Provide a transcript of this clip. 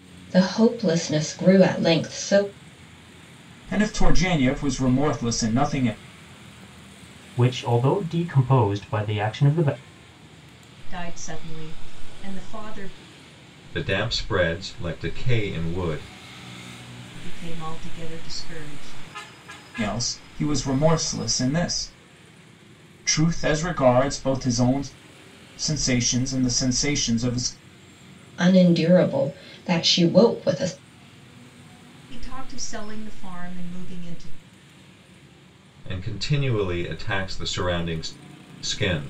The hopelessness grew at length so... And if Turgenev was remorseless in nothing... which, although decomposed by the action of the... died suddenly, and the father... The damp spreads like decay in wood. Became altogether discouraged. Else, he was remorseless in this. Truth as regards both his own sensations and the sensations of his... Unendurable, that she woke with a... He talked of selling the farm and moving into... And continually attacks the surrounding skin.